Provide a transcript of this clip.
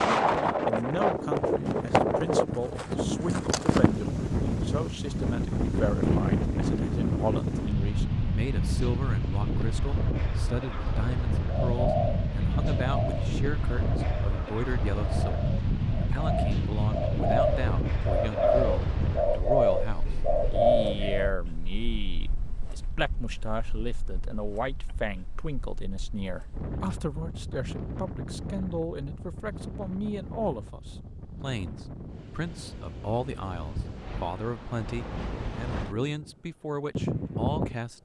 In no country has the principle of the swing of the pendulum been so systematically verified as it has in Holland in recent. Made of silver and rock crystal, studded with diamonds and pearls, and hung about with sheer curtains of embroidered yellow silk, the palanquin belonged without doubt to a young girl of the royal house. Dear me. His black moustache lifted and a white fang twinkled in a sneer. Afterwards there's a public scandal and it reflects upon me and all of us. Plains, Prince of all the Isles, Father of Plenty, and the brilliance before which all cast